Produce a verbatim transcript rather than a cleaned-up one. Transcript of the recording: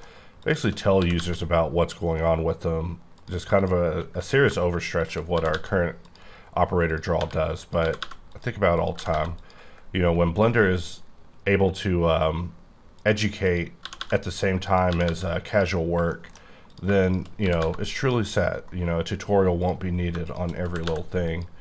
basically tell users about what's going on with them. Just kind of a, a serious overstretch of what our current operator draw does, but I think about it all the time. You know, when Blender is able to um, educate at the same time as uh, casual work, then, you know, it's truly sad. You know, a tutorial won't be needed on every little thing.